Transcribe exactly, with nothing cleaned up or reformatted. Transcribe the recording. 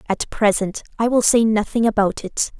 At present, I will say nothing about it.